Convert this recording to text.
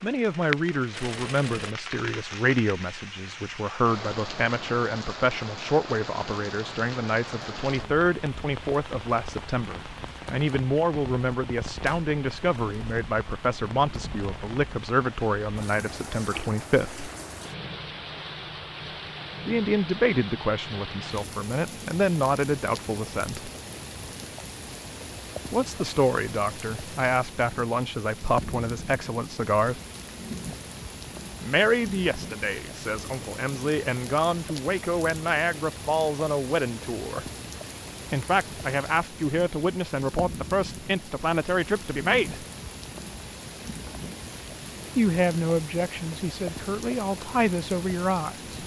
Many of my readers will remember the mysterious radio messages which were heard by both amateur and professional shortwave operators during the nights of the 23rd and 24th of last September, and even more will remember the astounding discovery made by Professor Montesquieu of the Lick Observatory on the night of September 25th. The Indian debated the question with himself for a minute, and then nodded a doubtful assent. "What's the story, Doctor?" I asked after lunch as I puffed one of his excellent cigars. "Married yesterday," says Uncle Emsley, "and gone to Waco and Niagara Falls on a wedding tour. In fact, I have asked you here to witness and report the first interplanetary trip to be made." "You have no objections," he said curtly. "I'll tie this over your eyes."